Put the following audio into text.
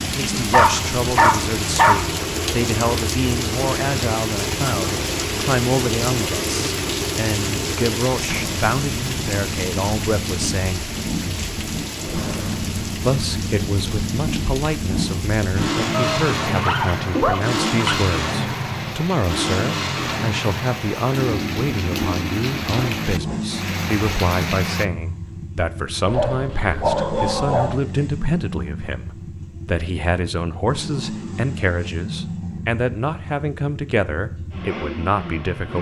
Tasty Rush troubled the deserted street. They beheld a being more agile than a cloud climb over the omnibus, and Gavroche bounded into the barricade, all breathless, saying, Thus it was with much politeness of manner that we heard Cavalcanti pronounce these words. Tomorrow, sir, I shall have the honor of waiting upon you on business. He replied by saying that for some time past his son had lived independently of him, that he had his own horses and carriages, and that not having come together, it would not be difficult